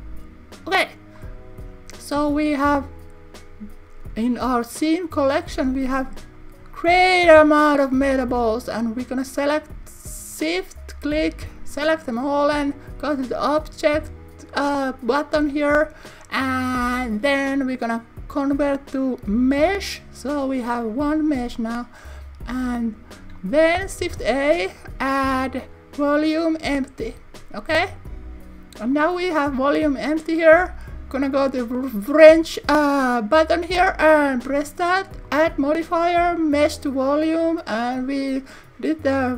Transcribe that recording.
Okay, so we have in our scene collection we have great amount of meta balls, and we're gonna select, shift click, select them all and go to the object button here, and then we're gonna convert to mesh. So we have one mesh now, and then shift A, add volume empty. Okay, and now we have volume empty here. Gonna go to wrench button here and press that, add modifier, mesh to volume, and we did the